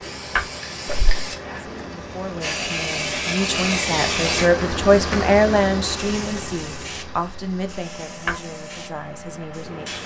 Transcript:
Passenger four-way Command U-27 was served with choice from air, land, stream and sea. Often mid-banquet, measuring with his eyes his neighbor's mate.